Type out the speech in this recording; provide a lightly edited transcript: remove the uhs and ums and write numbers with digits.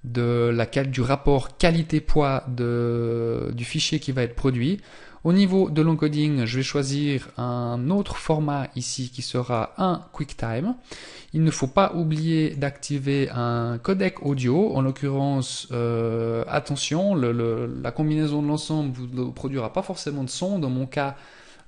du rapport qualité-poids du fichier qui va être produit. Au niveau de l'encoding, je vais choisir un autre format ici qui sera un QuickTime. Il ne faut pas oublier d'activer un codec audio. En l'occurrence, attention, la combinaison de l'ensemble ne produira pas forcément de son. Dans mon cas,